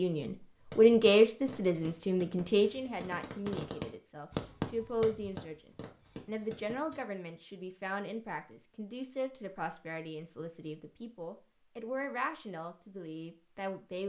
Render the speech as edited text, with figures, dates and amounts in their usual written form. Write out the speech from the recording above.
Union would engage the citizens to whom the contagion had not communicated itself to oppose the insurgents, and if the general government should be found in practice conducive to the prosperity and felicity of the people, it were irrational to believe that they